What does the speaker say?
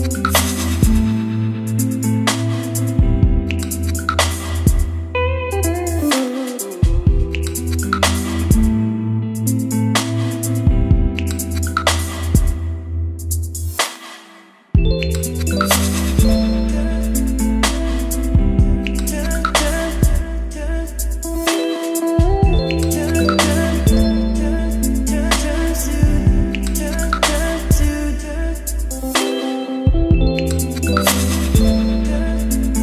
(no speech)